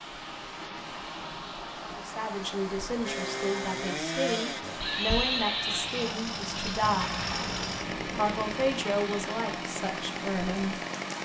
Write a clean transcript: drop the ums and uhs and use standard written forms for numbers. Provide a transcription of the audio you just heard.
Savagely disinterested that they sting, knowing that to sting is to die. Carbopetra was like such vermin.